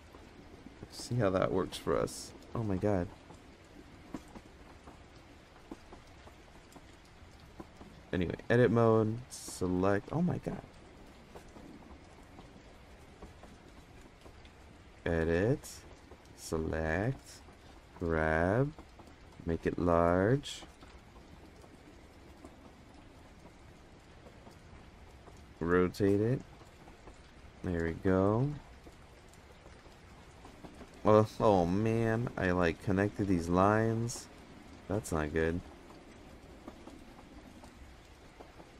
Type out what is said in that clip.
Let's see how that works for us. Oh my god. Anyway, edit mode, select. Oh my god. Edit, select, grab, make it large. Rotate it. There we go. Oh man, I like connected these lines. That's not good.